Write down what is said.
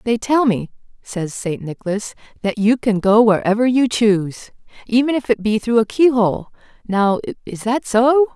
They tell me, says St. Nicholas, that you can go wherever you choose, even if it be through a keyhole. Now, is that so?